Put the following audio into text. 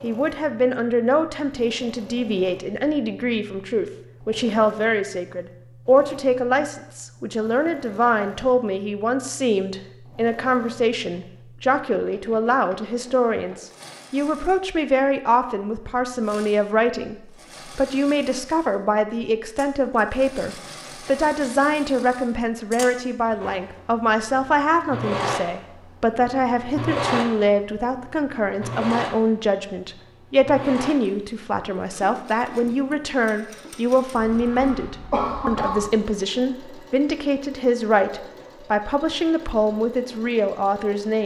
He would have been under no temptation to deviate in any degree from truth, which he held very sacred, or to take a license, which a learned divine told me he once seemed, in a conversation, jocularly to allow to historians. You reproach me very often with parsimony of writing, but you may discover by the extent of my paper that I design to recompense rarity by length. Of myself I have nothing to say, but that I have hitherto lived without the concurrence of my own judgment. Yet I continue to flatter myself that when you return you will find me mended. And of this imposition vindicated his right by publishing the poem with its real author's name.